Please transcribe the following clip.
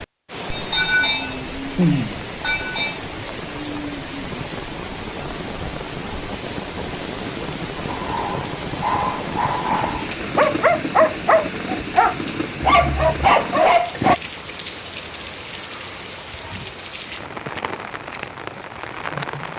(no speech)